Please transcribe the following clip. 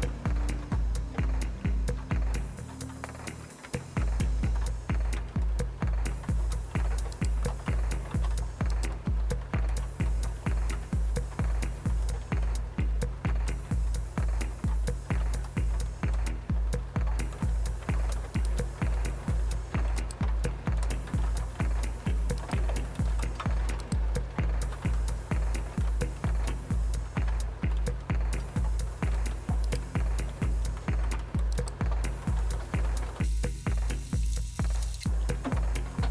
(no speech)